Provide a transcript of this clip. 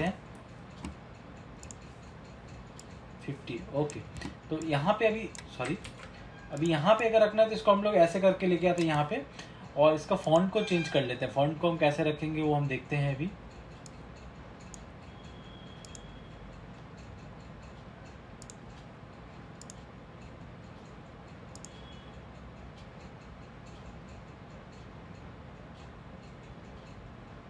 50। Okay, तो यहाँ पे अभी यहाँ पे अगर रखना है तो इसको हम लोग ऐसे करके लेके आते हैं यहाँ पे, और इसका फॉन्ट को चेंज कर लेते हैं। फॉन्ट को हम कैसे रखेंगे वो हम देखते हैं अभी।